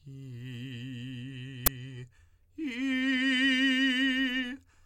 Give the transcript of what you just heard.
(no speech)